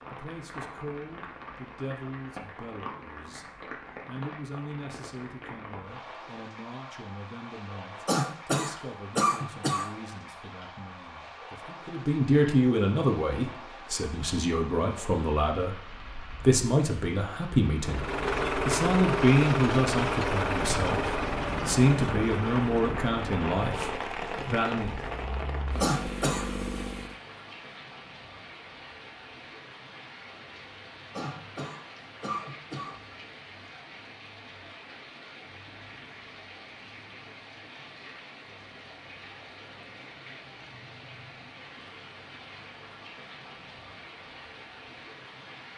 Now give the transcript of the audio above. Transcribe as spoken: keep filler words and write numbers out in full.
The place was called the Devil's Bellows, and it was only necessary to come there on a March or November night to discover the possible reasons for that name. If it could have been dear to you in another way, said Missus Yeobright from the ladder, this might have been a happy meeting. The silent being who thus occupied himself seemed to be of no more account in life than